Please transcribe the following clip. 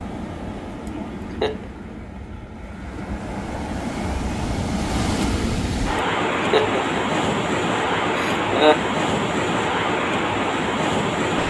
(no speech)